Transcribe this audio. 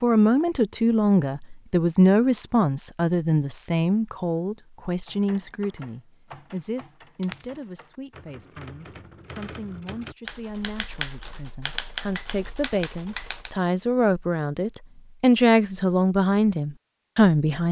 For a moment or two longer there was no response other than the same cold, questioning scrutiny, as if, instead of a sweet-faced woman, something monstrously unnatural was present. Hans takes the bacon, ties a rope around it, and drags it along behind him.